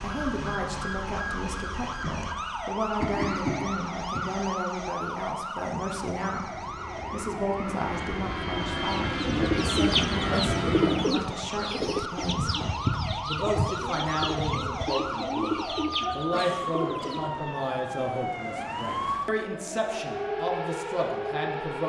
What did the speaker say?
I am obliged to make out to Mr. Peckman for what I've done in the beginning. I condemn everybody else, but have mercy now. Mrs. Bolton's eyes did not flash fire. They sank compressively, not to sharpen it in his head. The boasted finality was a broken wheel. The lifeboat of compromise a hopeless wreck. The very inception of the struggle had provoked